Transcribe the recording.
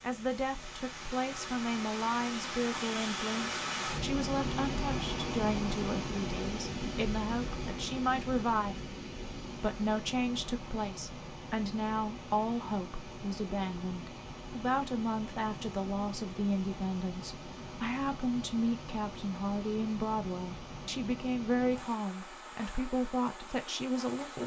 As the death took place from a malign spiritual influence, she was left untouched during 2 or 3 days, in the hope that she might revive; but no change took place, and now all hope was abandoned. About a month after the loss of the Independence, I happened to meet Captain Hardy in Broadway. She became very calm, and people thought that she was a little